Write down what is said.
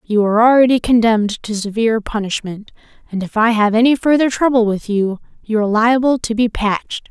You are already condemned to severe punishment, and if I have any further trouble with you, you are liable to be patched.